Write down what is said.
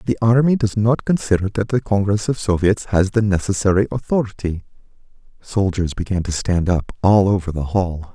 The army does not consider that the Congress of Soviets has the necessary authority. Soldiers began to stand up all over the hall.